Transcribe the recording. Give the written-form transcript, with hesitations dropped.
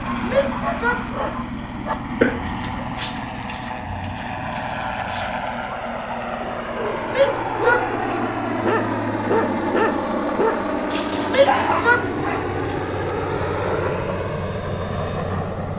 (no speech)